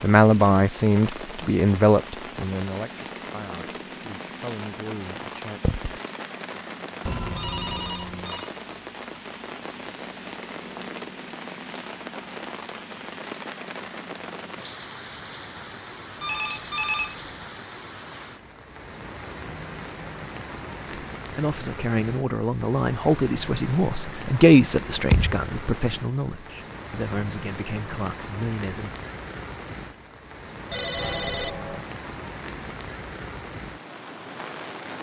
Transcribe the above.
The Malabar seemed to be enveloped in an electric cloud whose sullen gloom enchanted. An officer carrying an order along the line halted his sweating horse and gazed at the strange gun with professional knowledge. Their homes again became clerks and millionaires.